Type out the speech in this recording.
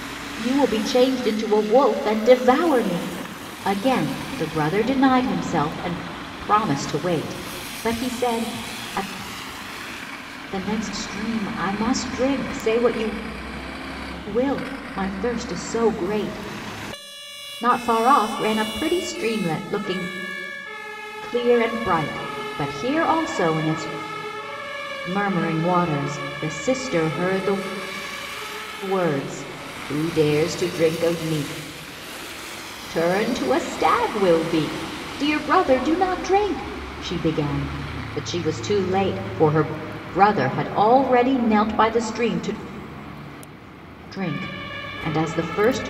You will be changed into a wolf and devour me." Again, the brother denied himself and promised to wait. But he said, "At the next stream I must drink. Say what you will. My thirst is so great." Not far off ran a pretty streamlet, looking clear and bright. But here also in its murmuring waters, the sister heard the words, "Who dares to drink of me, turn to a stag will be." "Dear brother, do not drink," she began. But she was too late, for her brother had already knelt by the stream to drink. And as the first